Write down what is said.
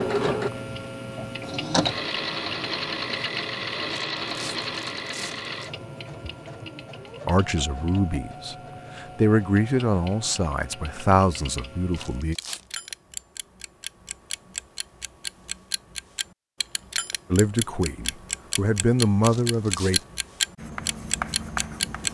Arches of rubies. They were greeted on all sides by thousands of beautiful leaves. There lived a queen who had been the mother of a great